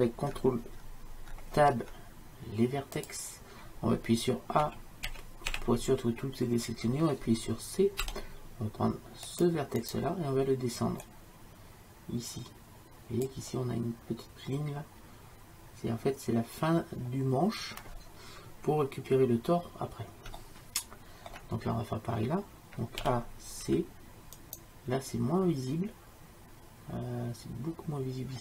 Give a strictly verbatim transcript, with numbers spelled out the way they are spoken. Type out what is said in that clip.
avec contrôle tab les vertex, on va appuyer sur A pour être sûr que tout est désélectionné, on va appuyer sur C, on va prendre ce vertex là et on va le descendre ici. Vous voyez qu'ici on a une petite ligne là, c'est en fait c'est la fin du manche pour récupérer le tord après. Donc là on va faire pareil là, donc A, C, là c'est moins visible, euh, c'est beaucoup moins visible